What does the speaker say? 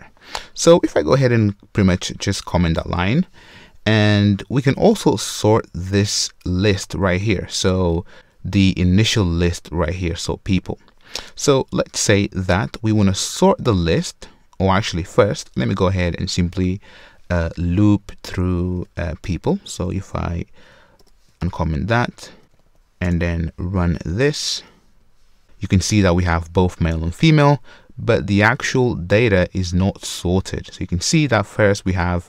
So if I go ahead and pretty much just comment that line, and we can also sort this list right here. So the initial list right here, so people. So let's say that we want to sort the list, or actually first, let me go ahead and simply loop through people. So if I uncomment that and then run this, you can see that we have both male and female, but the actual data is not sorted. So you can see that first we have